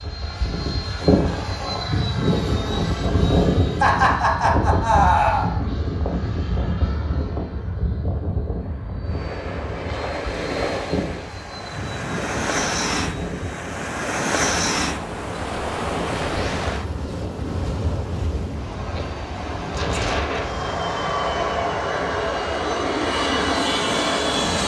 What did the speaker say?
(no speech)